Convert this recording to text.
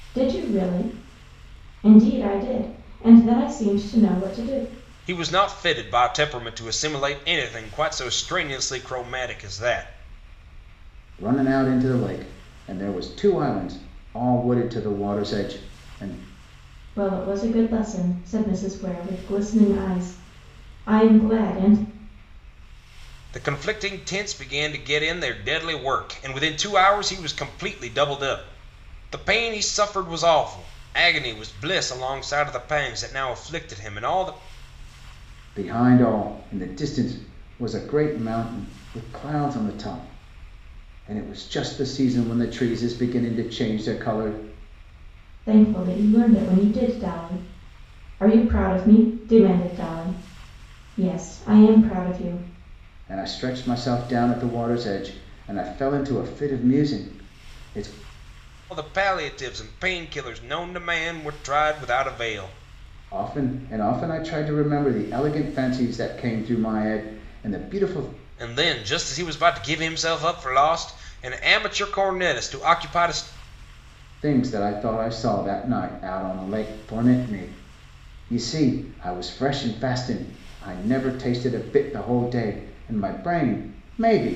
"Did you really?" "Indeed I did, and then I seemed to know what to do." He was not fitted by temperament to assimilate anything quite so strenuously chromatic as that. Running out into the lake, and there was 2 islands, all wooded to the water's edge, and... "Well, it was a good lesson," said Mrs. Ware with glistening eyes. "I am glad, and..." The conflicting tints began to get in their deadly work, and within 2 hours he was completely doubled up. The pain he suffered was awful. Agony was bliss alongside of the pangs that now afflicted him, and all the... Behind all, in the distance, was a great mountain with clouds on the top. And it was just the season when the trees is beginning to change their color. "Thankful that you learned it when you did, Dolly." "Are you proud of me?" demanded Dolly. "Yes, I am proud of you." And I stretched myself down at the water's edge, and I fell into a fit of musing. All the palliatives and painkillers known to man were tried without avail. Often and often I tried to remember the elegant fancies that came through my head, and the beautiful... And then, just as he was about to give himself up for lost, an amateur cornetist to occupy the... Things that I thought I saw that night out on the lake tormented me. You see, I was fresh and fasting. I never tasted a bit the whole day, and my brain, maybe,